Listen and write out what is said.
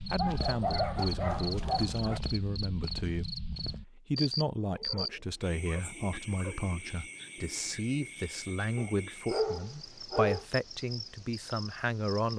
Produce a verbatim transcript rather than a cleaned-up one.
Admiral Campbell, who is on board, desires to be remembered to you. He does not like much to stay here after my departure. Deceive this languid footman by affecting to be some hanger-on